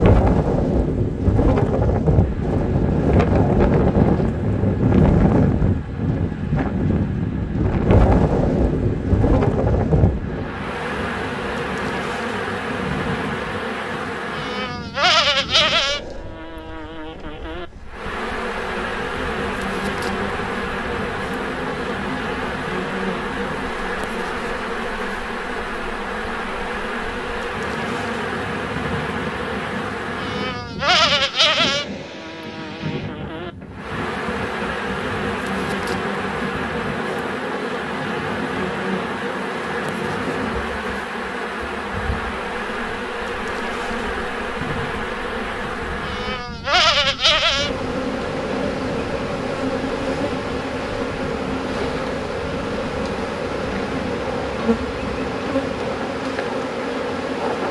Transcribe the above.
(no speech)